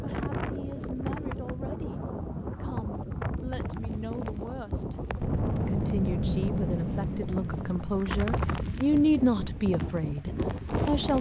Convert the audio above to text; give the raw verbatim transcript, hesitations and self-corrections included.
Perhaps he is married already. Come, let me know the worst," continued she, with an affected look of composure. "You need not be afraid. I shall